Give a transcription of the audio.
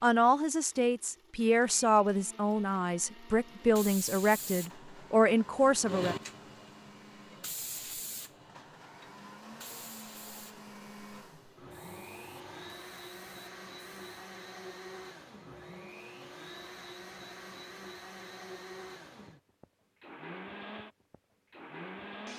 On all his estates, Pierre saw with his own eyes brick buildings erected or in course of erection.